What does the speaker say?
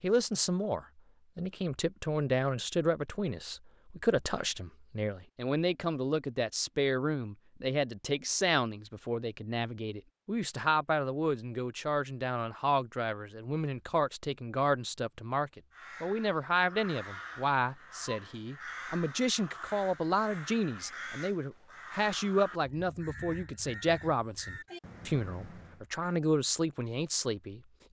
He listened some more. Then he came tiptoeing down and stood right between us. We could have touched him, nearly. And when they come to look at that spare room, they had to take soundings before they could navigate it. We used to hop out of the woods and go charging down on hog drivers and women in carts taking garden stuff to market. But we never hived any of them. Why, said he, a magician could call up a lot of genies, and they would hash you up like nothing before you could say Jack Robinson. Funeral, or trying to go to sleep when you ain't sleepy,